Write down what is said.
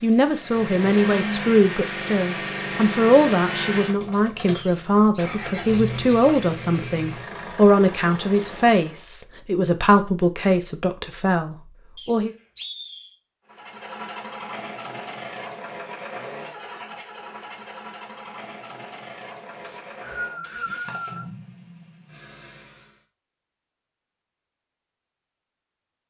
You never saw him any way screwed but still, and for all that she would not like him for a father because he was too old or something, or on account of his face — it was a palpable case of Dr. Fell — or his...